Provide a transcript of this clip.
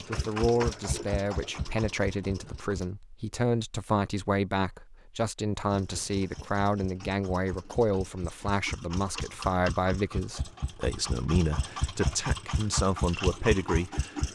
With the roar of despair which had penetrated into the prison, he turned to fight his way back, just in time to see the crowd in the gangway recoil from the flash of the musket fired by Vickers. Thanks no meaner to tack himself onto a pedigree,